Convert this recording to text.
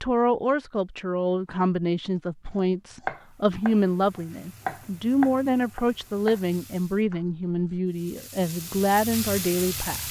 pictorial or sculptural combinations of points of human loveliness do more than approach the living and breathing human beauty as it gladdens our daily path.